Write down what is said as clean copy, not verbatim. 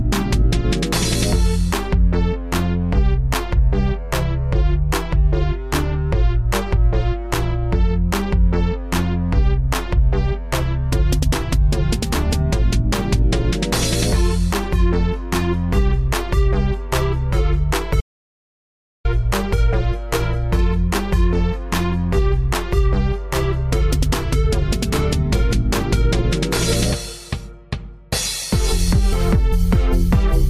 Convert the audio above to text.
(no speech)